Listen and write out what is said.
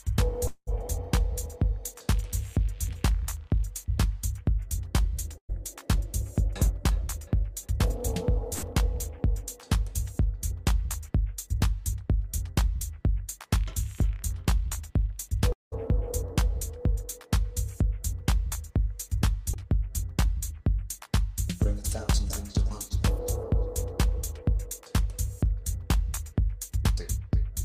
(no speech)